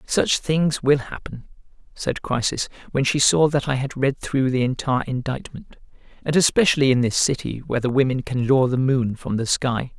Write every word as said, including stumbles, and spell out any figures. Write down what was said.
"Such things will happen," said Chrysis, when she saw that I had read through the entire indictment, "and especially in this city where the women can lure the moon from the sky.